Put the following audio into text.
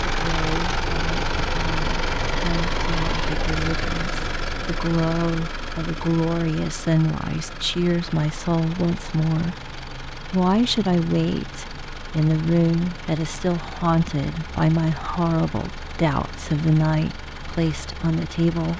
The glow of a glorious sunrise cheers my soul once more. Why should I wait in the room that is still haunted by my horrible doubts of the night placed on the table?